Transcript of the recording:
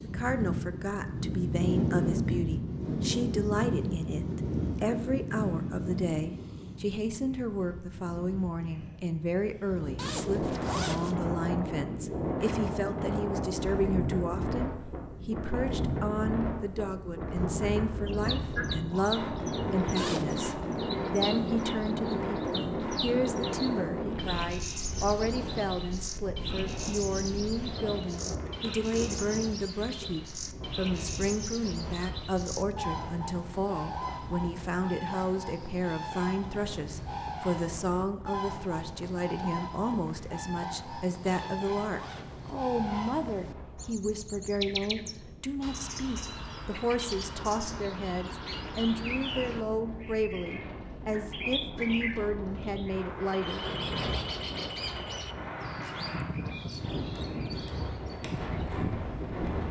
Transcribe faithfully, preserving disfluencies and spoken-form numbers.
The cardinal forgot to be vain of his beauty. She delighted in it every hour of the day. She hastened her work the following morning, and very early slipped along the line fence. If he felt that he was disturbing her too often, he perched on the dogwood and sang for life and love and happiness. Then he turned to the people. "Here's the timber," he cried, "already felled and split for your new building." He delayed burning the brush heap from the spring pruning back of the orchard until fall, when he found it housed a pair of fine thrushes, for the song of the thrush delighted him almost as much as that of the lark. "Oh, mother," he whispered very low, "do not speak." The horses tossed their heads and drew their load bravely, as if the new burden had made it lighter.